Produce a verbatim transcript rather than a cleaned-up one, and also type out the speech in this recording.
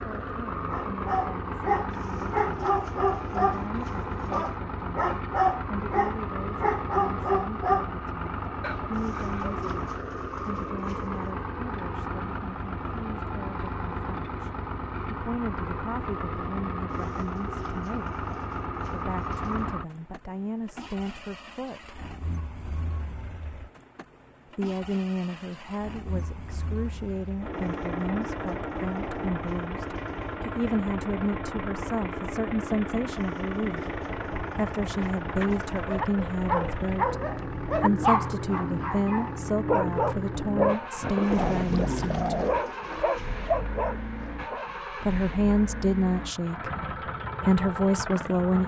pointed to the coffee that the woman had recommenced to make. Her back turned to them, but Diana stamped her foot. The agony in her head was excruciating, and her limbs felt cramped and bruised. She even had to admit to herself a certain sensation of relief after she had bathed her aching head and throat, and substituted a thin silk wrap for the torn, stained riding suit. But her hands did not shake, and her voice was low and